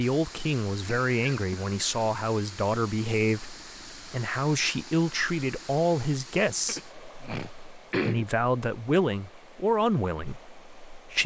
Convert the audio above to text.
The old king was very angry when he saw how his daughter behaved, and how she ill-treated all his guests, and he vowed that willing or unwilling, she